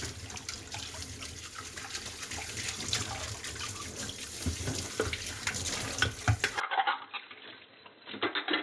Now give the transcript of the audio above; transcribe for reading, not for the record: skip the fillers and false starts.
(no speech)